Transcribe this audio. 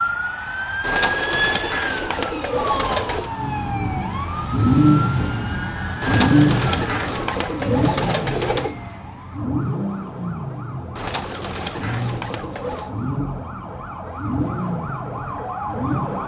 (no speech)